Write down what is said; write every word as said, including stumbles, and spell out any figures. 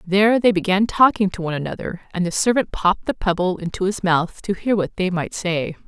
There they began talking to one another, and the servant popped the pebble into his mouth to hear what they might say.